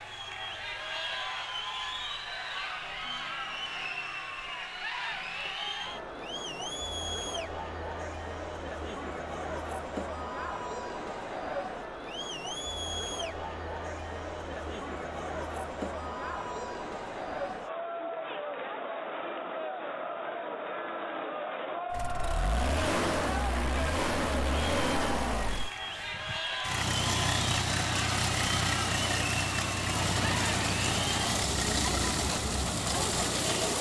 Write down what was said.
(no speech)